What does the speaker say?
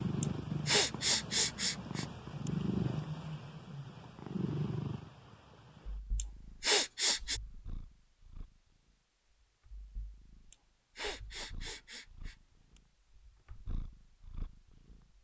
(no speech)